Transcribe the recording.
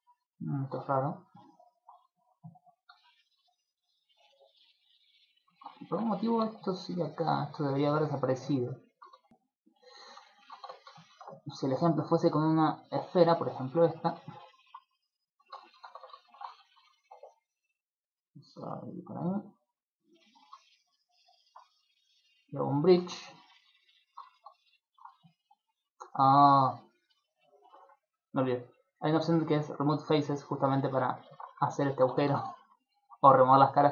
terus por un motivo esto sigue acá, esto debería haber desaparecido. Si el ejemplo fuese con una esfera, por ejemplo esta, vamos a ir por ahí, y hago un bridge. Me olvidé. Hay una opción que es Remove Faces, justamente para hacer este agujero o remover las caras.